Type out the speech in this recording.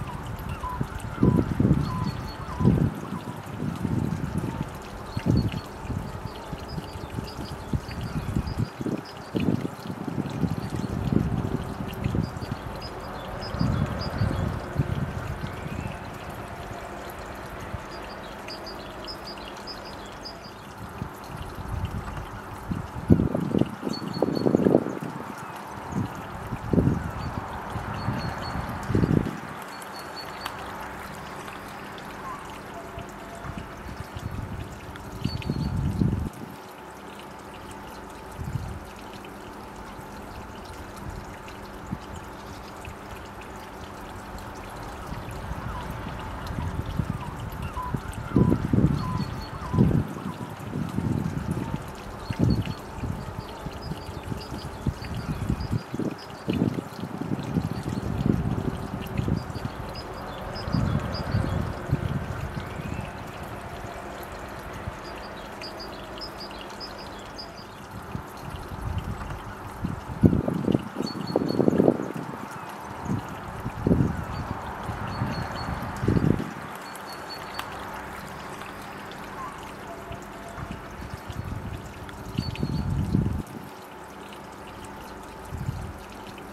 (no speech)